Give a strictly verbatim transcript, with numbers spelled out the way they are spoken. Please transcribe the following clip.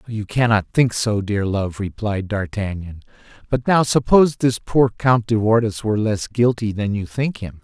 "You cannot think so, dear love," replied D'Artagnan. "But now suppose this poor Count de Wardes were less guilty than you think him.